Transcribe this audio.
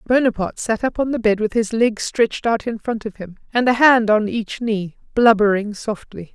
Bonaparte sat up on the bed with his legs stretched out in front of him, and a hand on each knee, blubbering softly.